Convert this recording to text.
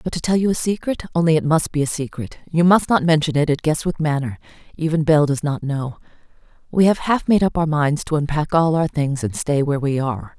But to tell you a secret, only it must be a secret. You must not mention it at Guestwick Manor. Even Belle does not know. We have half made up our minds to unpack all our things and stay where we are.